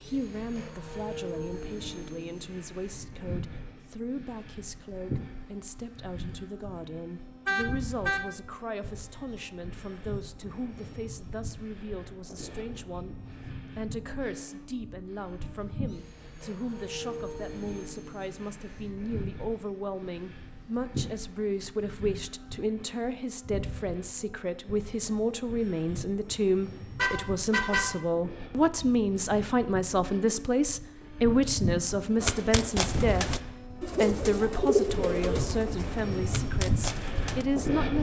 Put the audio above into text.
He rammed the flageolet impatiently into his waistcoat, threw back his cloak, and stepped out into the garden. The result was a cry of astonishment from those to whom the face thus revealed was a strange one, and a curse deep and loud from him to whom the shock of that moment's surprise must have been nearly overwhelming. Much as Bruce would have wished to inter his dead friend's secret with his mortal remains in the tomb, it was impossible. "What means I find myself in this place, a witness of Mr. Benson's death, and the repository of certain family secrets? It is not